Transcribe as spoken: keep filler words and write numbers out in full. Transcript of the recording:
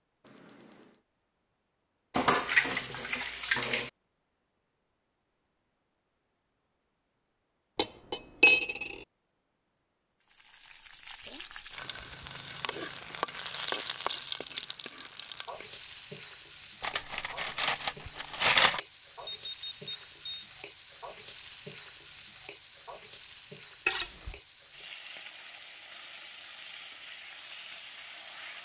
(no speech)